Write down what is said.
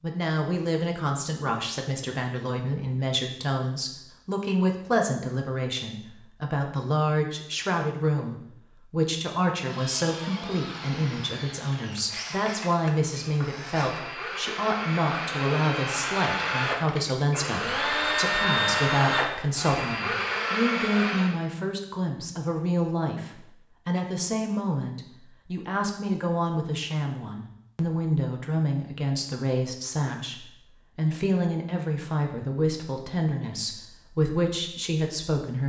"But now we live in a constant rush," said Mr. van der Luyden in measured tones, looking with pleasant deliberation about the large shrouded room, which to Archer was so complete an image of its owners. That's why Mrs. Mingott felt she ought not to allow this slight on Countess Olenska to pass without consulting her. "You gave me my first glimpse of a real life, and at the same moment you asked me to go on with a sham one." In the window, drumming against the raised sash, and feeling in every fibre the wistful tenderness with which she had spoken her